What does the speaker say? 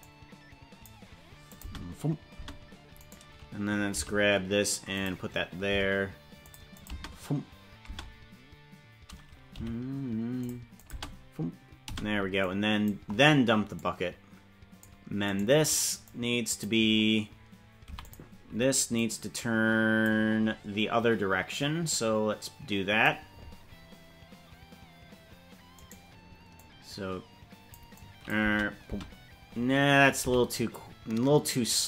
And then let's grab this and put that there. There we go. And then dump the bucket. And then this needs to be... This needs to turn the other direction, so let's do that. So, nah, that's a little too